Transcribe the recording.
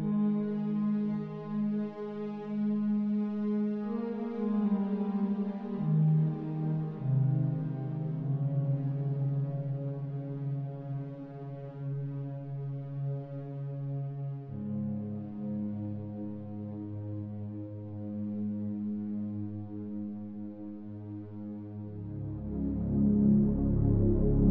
(no speech)